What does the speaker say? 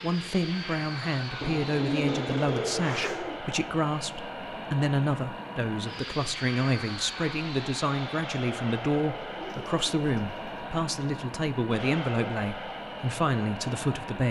One thin brown hand appeared over the edge of the lowered sash, which it grasped, and then another, those of the clustering ivy, spreading the design gradually from the door, across the room, past the little table where the envelope lay, and finally to the foot of the bed.